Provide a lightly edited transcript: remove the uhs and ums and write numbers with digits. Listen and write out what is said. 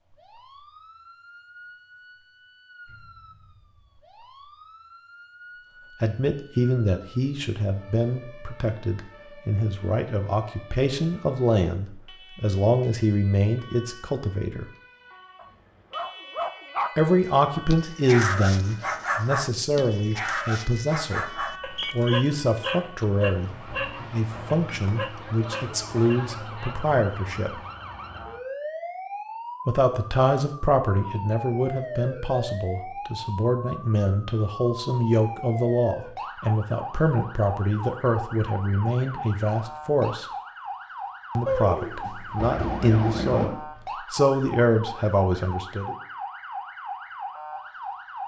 Admit even that he should have been protected in his right of occupation of land as long as he remained its cultivator. Every occupant is, then, necessarily a possessor, or usufructuary, a function which excludes proprietorship. Without the ties of property, it never would have been possible to subordinate men to the wholesome yoke of the law, and without permanent property the earth would have remained a vast forest, in the product, not in the soil. So the Arabs have always understood it.